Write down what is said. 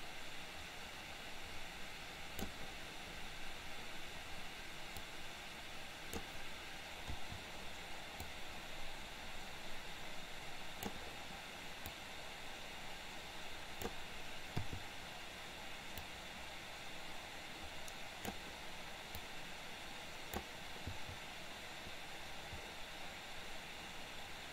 (no speech)